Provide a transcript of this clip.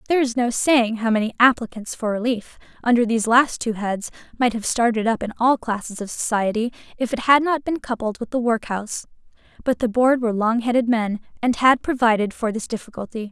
There is no saying how many applicants for relief under these last two heads might have started up in all classes of society if it had not been coupled with the workhouse. But the board were long-headed men and had provided for this difficulty.